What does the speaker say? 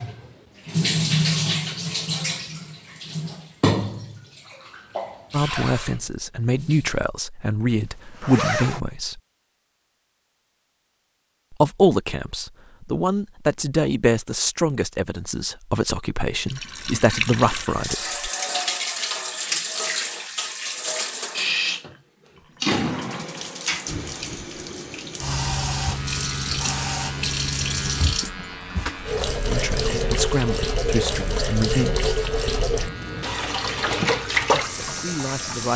Barbed wire fences and made new trails and reared wooden gateways. Of all the camps, the one that today bears the strongest evidences of its occupation is that of the Rough Riders. Trails and scrambling through streams and ravines. The free life of the